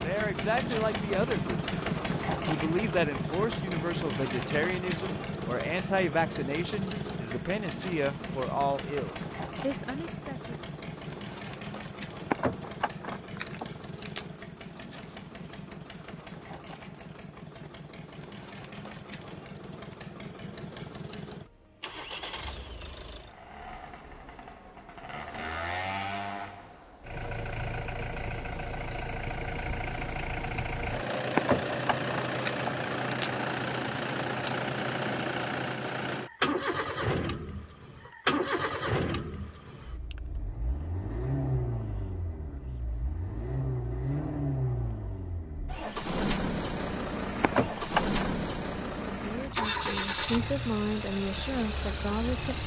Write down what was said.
They are exactly like the other groups who believe that enforced universal vegetarianism or anti vaccination is the panacea for all ill. This unexpected superior testing, peace of mind, and the assurance that God would supply